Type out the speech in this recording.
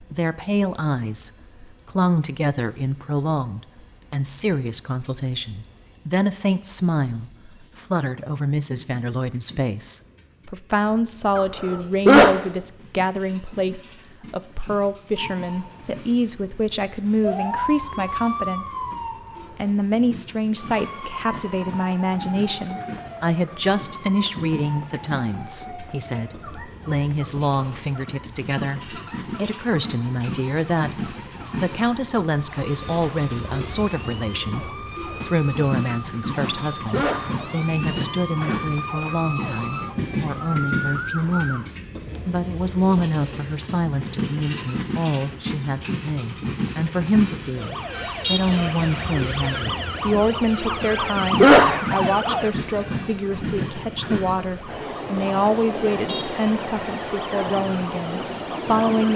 Their pale eyes clung together in prolonged and serious consultation. Then a faint smile fluttered over Mrs. van der Luyden's face. Profound solitude reigned over this gathering place of pearl fishermen. The ease with which I could move increased my confidence, and the many strange sights captivated my imagination. I had just finished reading the Times, he said, laying his long fingertips together. It occurs to me, my dear, that the Countess Olenska is already a sort of relation through Medora Manson's first husband. They may have stood in that way for a long time, or only for a few moments, but it was long enough for her silence to communicate all she had to say, and for him to feel that only one thing mattered. The oarsmen took their time. I watched their strokes vigorously catch the water, and they always waited 10 seconds before rowing again, following